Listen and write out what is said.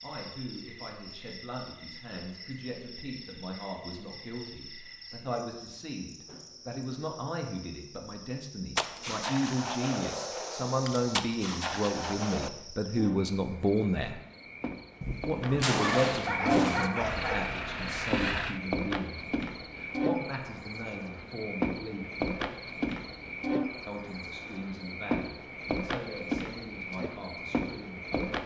I who, if I had shed blood at his hands, could yet repeat that my heart was not guilty, that I was deceived, that it was not I who did it, but my destiny, my evil genius, some unknown being who dwelt within me, but who was not born there. What miserable legend of mine is not that which can save a human being? What matters the name and form of leaf? Fountains, streams in the valley, until they are descending into my heart a stream of